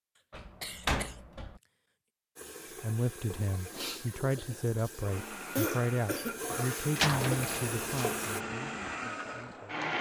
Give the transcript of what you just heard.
and lifted him. He tried to sit upright and cried out, "You're taking me to the top."